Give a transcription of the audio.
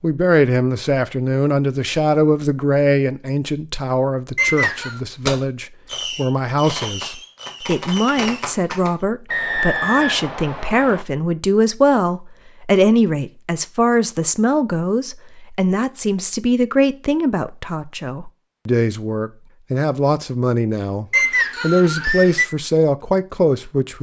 We buried him this afternoon under the shadow of the grey and ancient tower of the church of this village where my house is." "It might," said Robert, "but I should think paraffin would do as well, at any rate as far as the smell goes, and that seems to be the great thing about Tacho." "Day's work. They have lots of money now, and there's a place for sale quite close which